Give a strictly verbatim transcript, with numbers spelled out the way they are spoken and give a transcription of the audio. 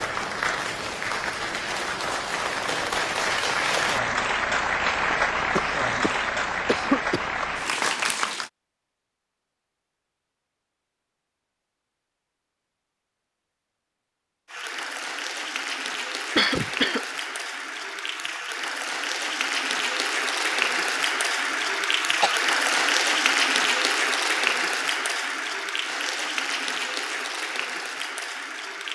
(no speech)